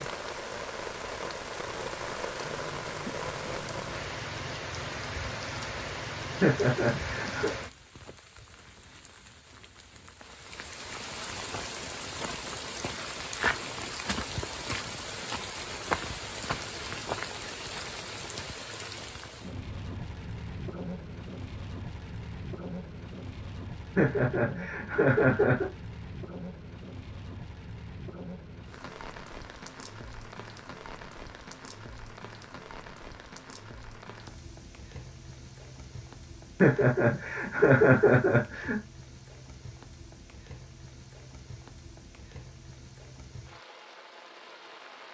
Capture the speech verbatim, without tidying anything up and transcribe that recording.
(no speech)